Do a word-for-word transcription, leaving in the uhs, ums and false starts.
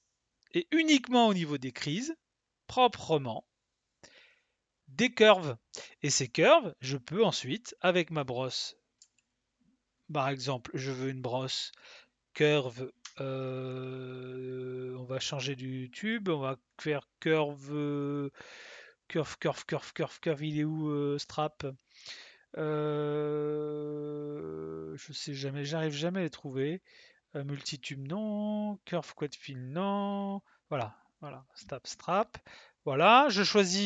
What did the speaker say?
et uniquement au niveau des crises, proprement, des curves. Et ces curves, je peux ensuite, avec ma brosse, par exemple, je veux une brosse curve, euh, on va changer du tube, on va faire curve, curve, curve, curve, curve, curve, il est où euh, strap euh, je sais jamais, j'arrive jamais à les trouver. Euh, multitube non, curve quad fil non, voilà, voilà, strap, strap, voilà, je choisis